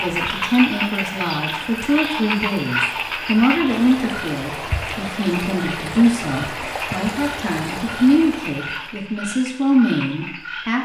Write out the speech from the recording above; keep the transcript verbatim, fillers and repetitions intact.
visit to Kent Ambrose Lodge for two or three days in order to interfere, if he intended to do so, by that time to communicate with Missus Romaine